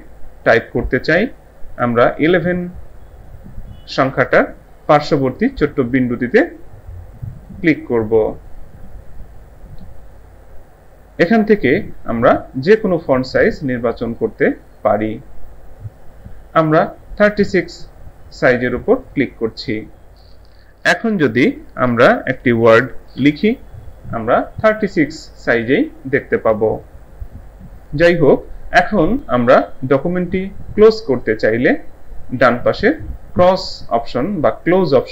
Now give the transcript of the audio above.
Type করতে চাই, আমরা 11 সংখ্যাটার পার্শ্ববর্তী ছোট্ট বিন্দুটিতে ক্লিক করব। এখান থেকে আমরা যে কোনো ফন্ট সাইজ নির্বাচন করতে পারি। আমরা 36 সাইজের উপর ক্লিক করছি। এখন যদি আমরা একটি ওয়ার্ড লিখি, আমরা 36 সাইজেই দেখতে পাবো। যাই হোক, এখন আমরা ডকুমেন্টটি ক্লোজ করতে চাইলে ডান পাশে ক্রস অপশন বা ক্লোজ অপশন